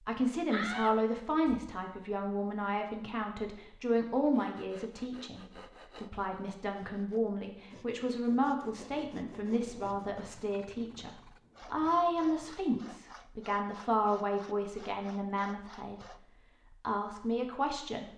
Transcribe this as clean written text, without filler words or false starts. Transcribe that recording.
I consider Miss Harlowe the finest type of young woman I have encountered during all my years of teaching, replied Miss Duncan warmly, which was a remarkable statement from this rather austere teacher. I am the Sphinx, began the far-away voice again in the mammoth head. Ask me a question,